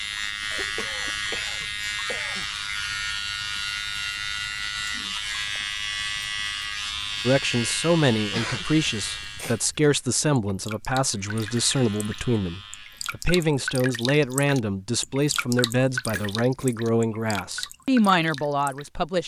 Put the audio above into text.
Directions so many and capricious that scarce the semblance of a passage was discernible between them. The paving stones lay at random, displaced from their beds by the rankly growing grass. B minor ballade was published